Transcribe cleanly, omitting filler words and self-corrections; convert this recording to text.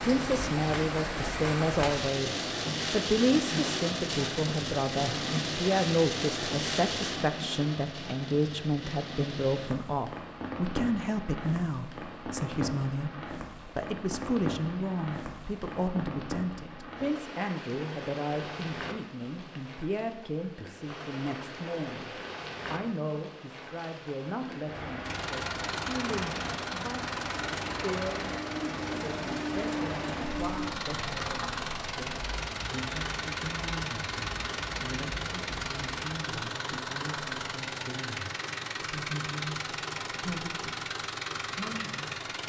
Princess Mary was the same as always, but beneath her sympathy for her brother, Pierre noticed with satisfaction that the engagement had been broken off. "We can't help it now," said his mother, "but it was foolish and wrong. People oughtn't to be tempted." Prince Andrew had arrived in the evening, and Pierre came to see him next morning. "I know his pride will not let him," he said, feeling, but still, said Princess Françoise that